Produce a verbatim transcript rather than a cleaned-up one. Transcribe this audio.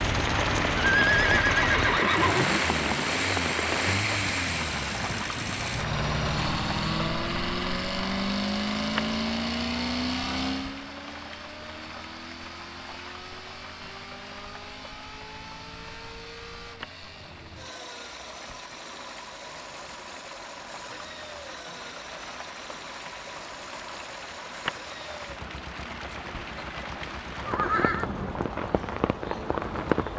(no speech)